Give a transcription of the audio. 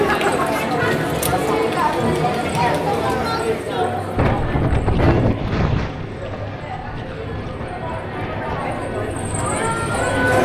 (no speech)